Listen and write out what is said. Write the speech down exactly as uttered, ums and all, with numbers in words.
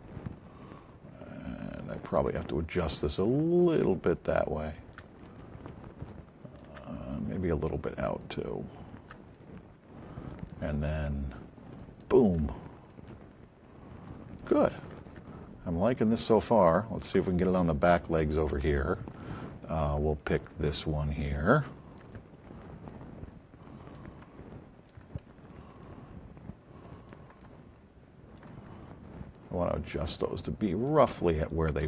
And I probably have to adjust this a little bit that way. Uh, maybe a little bit out too. And then, boom. Good. I'm liking this so far. Let's see if we can get it on the back legs over here. Uh, we'll pick this one here. I want to adjust those to be roughly at where they